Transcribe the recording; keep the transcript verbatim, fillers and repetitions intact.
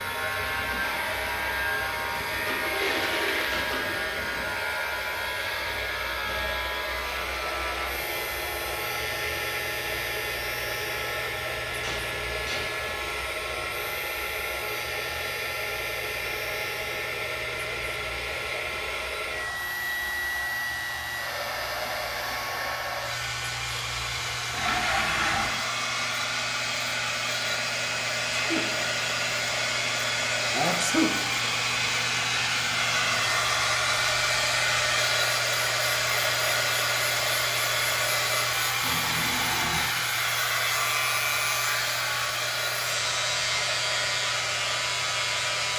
Achoo!